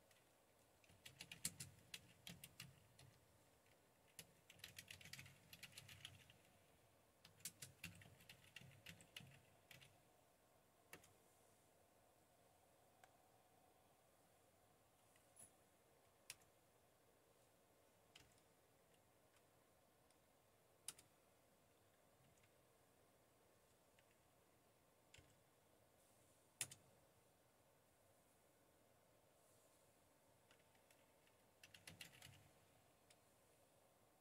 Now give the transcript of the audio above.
(no speech)